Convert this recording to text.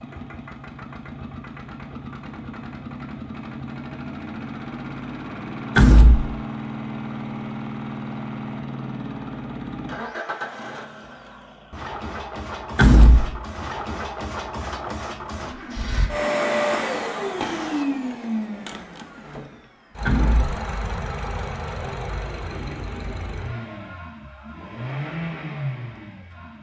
(no speech)